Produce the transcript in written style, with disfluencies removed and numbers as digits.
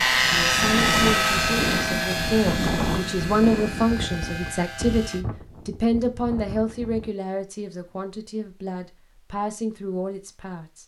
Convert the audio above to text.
which is one of the functions of its activity, depend upon the healthy regularity of the quantity of blood passing through all its parts.